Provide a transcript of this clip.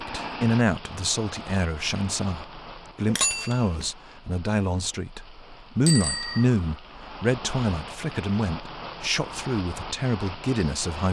In and out of the salty air of Changsha, glimpsed flowers and a Dailon street. Moonlight, noon, red twilight flickered and went, shot through with the terrible giddiness of